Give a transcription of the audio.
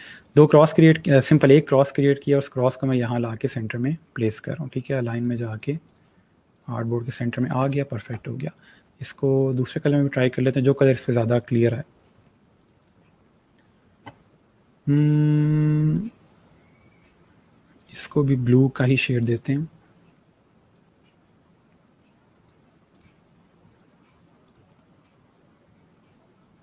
2 cross create, simple एक cross create किया, उस क्रॉस को मैं यहाँ ला के सेंटर में प्लेस कर रहा हूँ, ठीक है। अलाइन में जाके हार्डबोर्ड के सेंटर में आ गया, परफेक्ट हो गया। इसको दूसरे कलर में भी ट्राई कर लेते हैं, जो कलर इस पर ज़्यादा क्लियर है। इसको भी ब्लू का ही शेड देते हैं।